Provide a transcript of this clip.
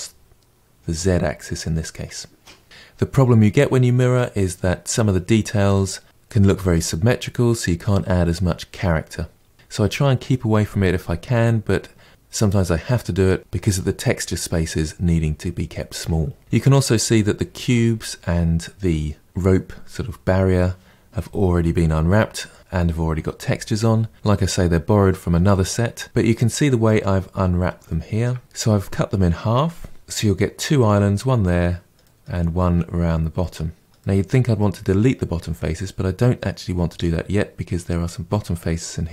the Z-axis in this case. The problem you get when you mirror is that some of the details can look very symmetrical, so you can't add as much character. So I try and keep away from it if I can, but sometimes I have to do it because of the texture spaces needing to be kept small. You can also see that the cubes and the rope sort of barrier have already been unwrapped and have already got textures on. Like I say, they're borrowed from another set, but you can see the way I've unwrapped them here. So I've cut them in half, so you'll get 2 islands, one there and one around the bottom. Now you'd think I'd want to delete the bottom faces, but I don't actually want to do that yet because there are some bottom faces in here